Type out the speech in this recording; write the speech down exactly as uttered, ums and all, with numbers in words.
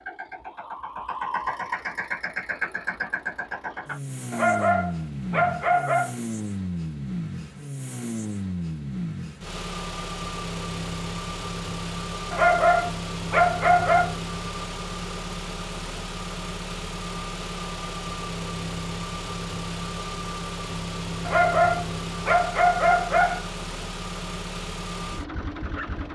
(no speech)